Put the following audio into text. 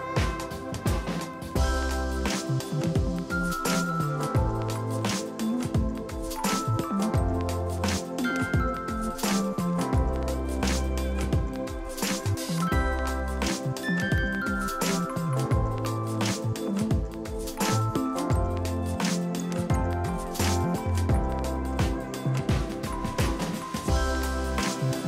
(no speech)